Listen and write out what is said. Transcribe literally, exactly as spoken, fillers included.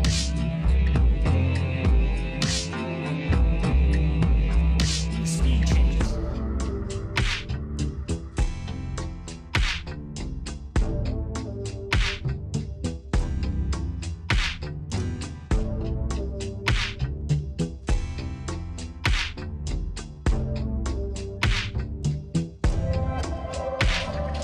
(no speech)